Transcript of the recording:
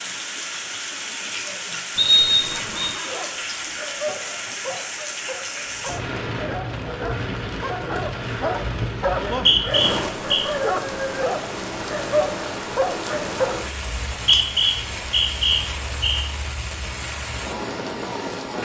(no speech)